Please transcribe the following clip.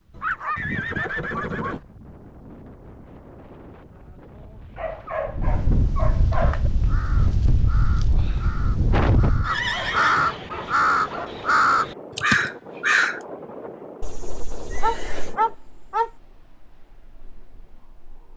(no speech)